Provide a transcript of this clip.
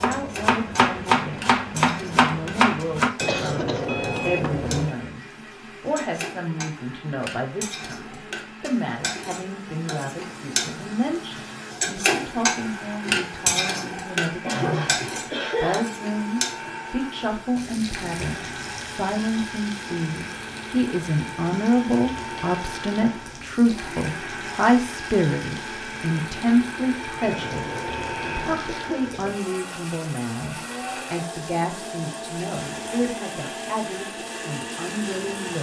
Or has some reason to know by this time, the matter having been rather frequently mentioned. Talking home, retiring whenever the bells ring, feet shuffle and patter, silence ensues. He is an honorable, obstinate, truthful, high-spirited, intensely prejudiced, perfectly unreasonable man, as the gas seems to know, should have the haggard and unwilling look